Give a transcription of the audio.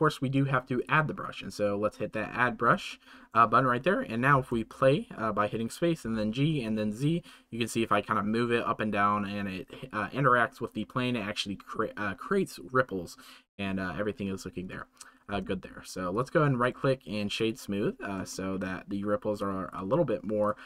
course, we do have to add the brush. And so let's hit that add brush button right there. And now if we play by hitting space and then G and then Z, you can see if I kind of move it up and down and it interacts with the plane, it actually creates ripples, and everything is looking there. Good there. So let's go ahead and right click and shade smooth so that the ripples are a little bit more